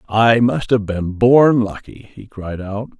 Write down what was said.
"I must have been born lucky," he cried out.